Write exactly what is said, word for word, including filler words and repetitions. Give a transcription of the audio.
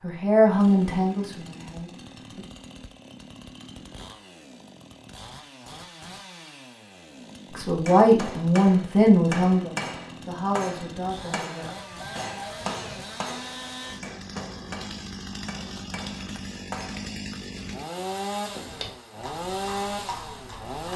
Her hair hung in tangles from her head. Her cheeks were white and worn thin with hunger. The hollows were darker than her.